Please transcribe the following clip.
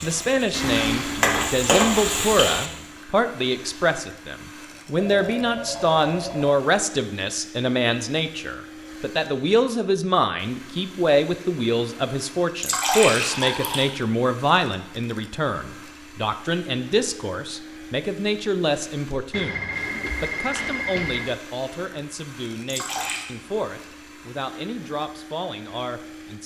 The Spanish name Desenvoltura partly expresseth them, when there be not stond nor restiveness in a man's nature, but that the wheels of his mind keep way with the wheels of his fortune. Force maketh nature more violent in the return. Doctrine and discourse maketh nature less importune. But custom only doth alter and subdue nature. And forth, without any drops falling, are